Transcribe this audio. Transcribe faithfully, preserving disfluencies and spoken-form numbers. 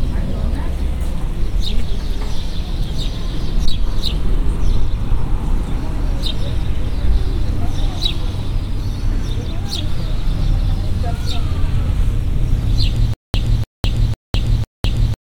(no speech)